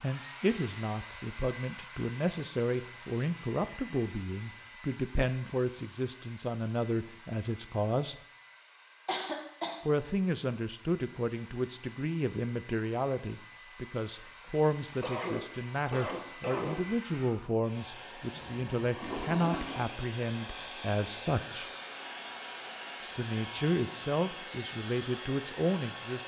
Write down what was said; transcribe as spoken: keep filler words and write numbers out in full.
Hence it is not repugnant to a necessary or incorruptible being to depend for its existence on another as its cause. For a thing is understood according to its degree of immateriality, because forms that exist in matter are individual forms which the intellect cannot apprehend as such. The nature itself is related to its own existence.